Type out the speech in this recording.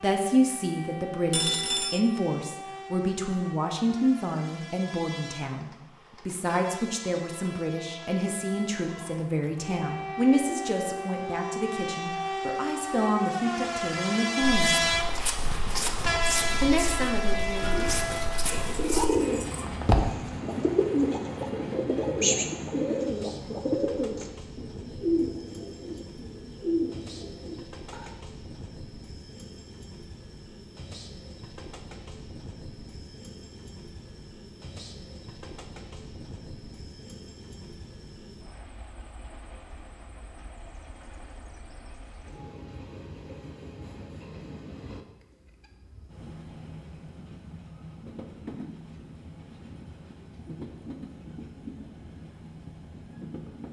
Thus you see that the British, in force, were between Washington's army and Bordentown, besides which there were some British and Hessian troops in the very town. When Mrs. Joseph went back to the kitchen, her eyes fell on the heaped-up table in the corner. The next summer they came.